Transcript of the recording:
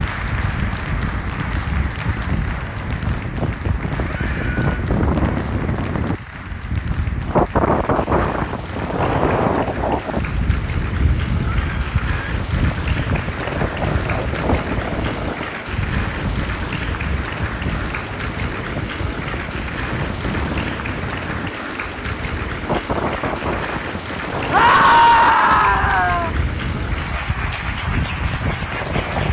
(no speech)